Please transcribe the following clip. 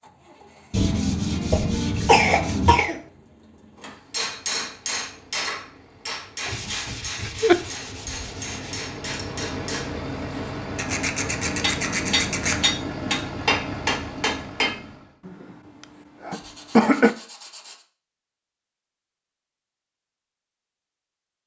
(no speech)